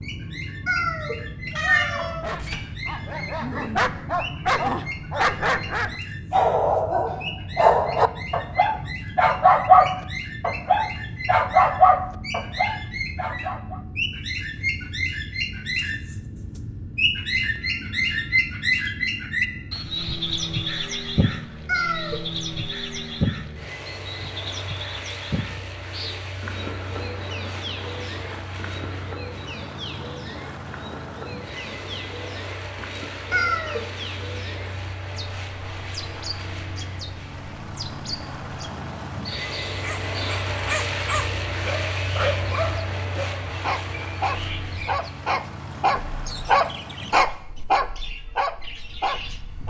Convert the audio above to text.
(no speech)